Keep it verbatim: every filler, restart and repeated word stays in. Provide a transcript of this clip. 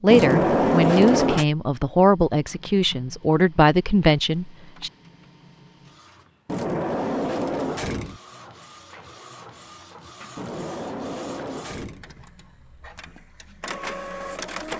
Later, when news came of the horrible executions ordered by the convention,